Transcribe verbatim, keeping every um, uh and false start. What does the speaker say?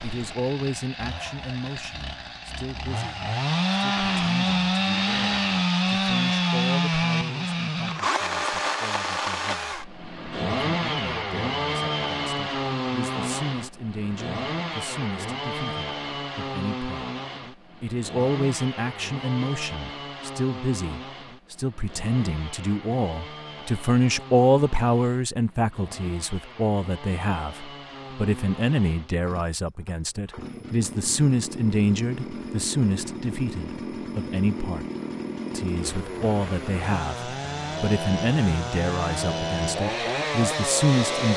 It is always in action and motion, still busy, still pretending to be there, to furnish all the powers and faculties of all that they have. It is the soonest in danger, the soonest defeated, of any prey. It is always in action and motion, still busy, still pretending to do all, to furnish all the powers and faculties with all that they have. But if an enemy dare rise up against it, it is the soonest endangered, the soonest defeated, of any part. Tease with all that they have. But if an enemy dare rise up against it, it is the soonest endangered.